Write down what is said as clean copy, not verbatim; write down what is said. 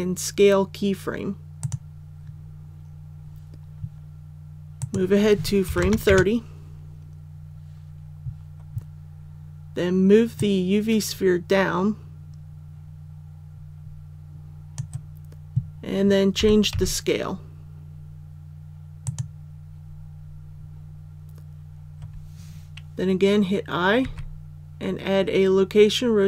and scale keyframe. Move ahead to frame 30. Then move the UV sphere down. And then change the scale. Then again hit I and add a location